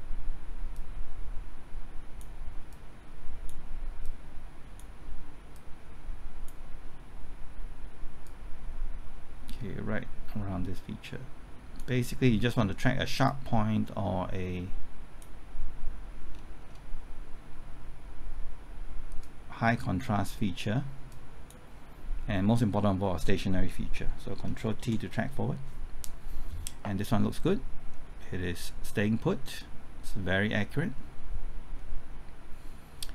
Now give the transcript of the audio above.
Okay, right around this feature. Basically, you just want to track a sharp point or a high contrast feature, and most important of all, a stationary feature. So Control T to track forward, and this one looks good. It is staying put. It's very accurate.